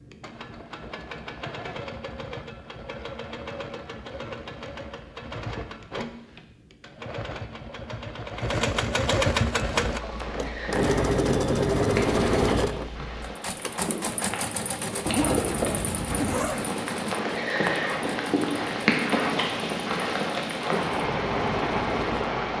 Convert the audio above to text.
(no speech)